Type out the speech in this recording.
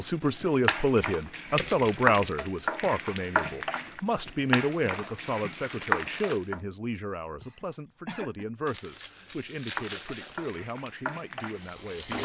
Supercilious Politian, a fellow browser who was far from amiable, must be made aware that the solid secretary showed in his leisure hours a pleasant fertility in verses, which indicated pretty clearly how much he might do in that way if he